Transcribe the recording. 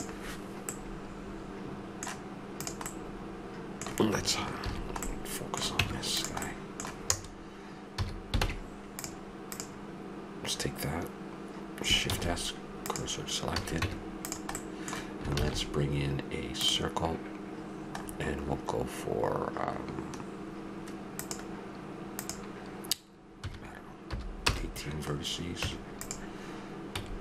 Let's focus on this guy. Let's take that, Shift S, cursor selected, and let's bring in a circle, and we'll go for I don't know, 18 vertices.